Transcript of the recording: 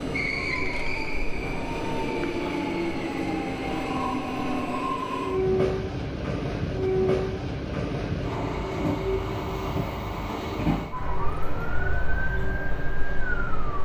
(no speech)